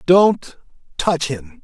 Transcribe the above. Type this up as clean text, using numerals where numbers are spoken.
Don't touch him.